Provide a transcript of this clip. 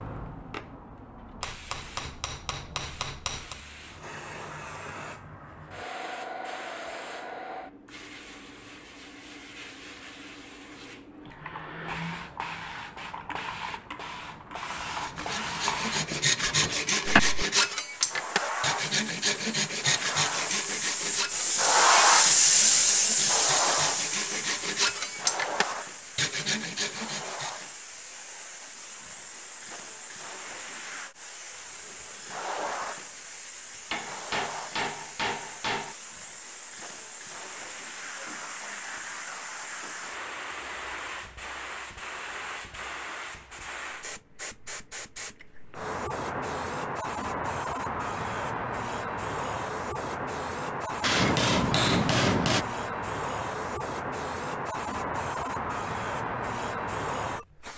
(no speech)